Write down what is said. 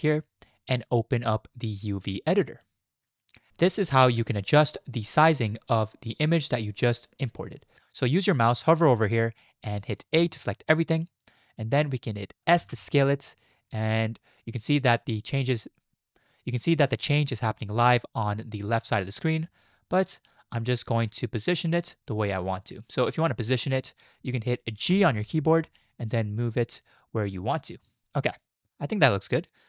here and open up the UV editor. This is how you can adjust the sizing of the image that you just imported. So use your mouse, hover over here, and hit A to select everything. And then we can hit S to scale it. And you can see that the change is happening live on the left side of the screen. But I'm just going to position it the way I want to. So if you want to position it, you can hit a G on your keyboard and then move it where you want to. Okay, I think that looks good.